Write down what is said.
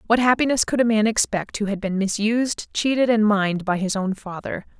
What happiness could a man expect who had been misused, cheated, and mined by his own father?